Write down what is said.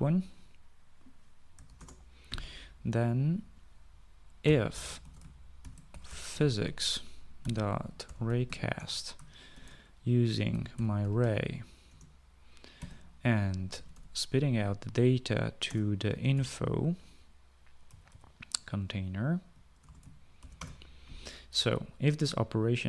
one. Then if physics.raycast using my ray and spitting out the data to the info container. So if this operation